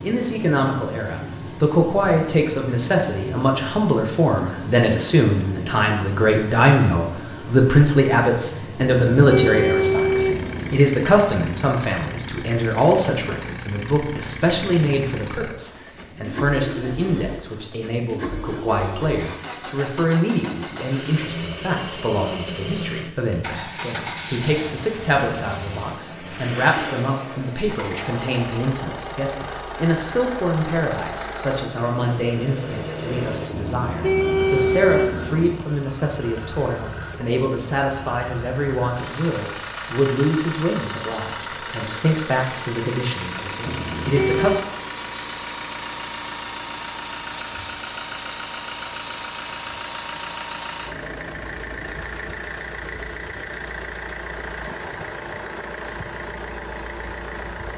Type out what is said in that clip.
In this economical era, the Kokwai takes of necessity a much humbler form than it assumed in the time of the great daimyo, of the princely abbots, and of the military aristocracy. It is the custom in some families to enter all such records in a book especially made for the purpose, and furnished with an index which enables the Kokwai player to refer immediately to any interesting fact belonging to the history of any past game. He takes the 6 tablets out of the box, and wraps them up in the paper which contained the incidents guessed at. In a silkworm paradise, such as our mundane instincts lead us to desire, the seraph, freed from the necessity of toil, and able to satisfy his every want at will, would lose his wings at last, and sink back to the condition of a bird. It is the custom